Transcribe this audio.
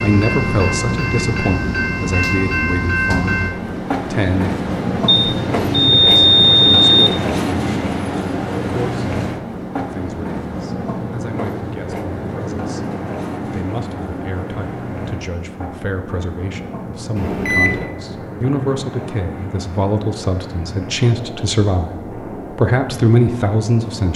I never felt such a disappointment as I did waiting 5, 10 minutes. Of course, things were tense, as I might have guessed from their presence. They must have been airtight, to judge from fair preservation of some of the contents. Universal decay, this volatile substance had chanced to survive, perhaps through many thousands of centuries.